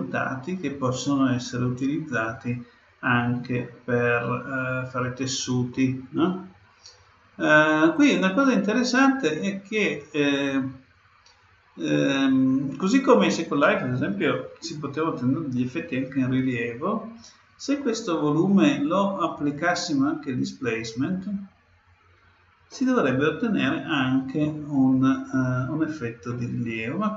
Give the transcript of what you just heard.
dati che possono essere utilizzati anche per fare tessuti, no? Qui una cosa interessante è che così come in Second Life, ad esempio, si potevano ottenere degli effetti anche in rilievo. Se questo volume lo applicassimo anche al displacement, si dovrebbe ottenere anche un effetto di rilievo. Ma